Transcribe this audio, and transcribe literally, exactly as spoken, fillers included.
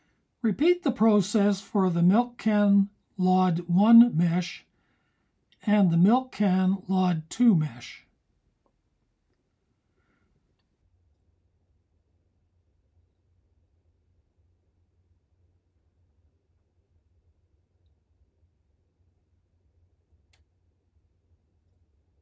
Repeat the process for the milk can L O D one mesh and the milk can L O D two mesh.